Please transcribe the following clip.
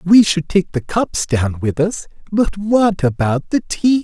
We should take the cups down with us, but what about the tea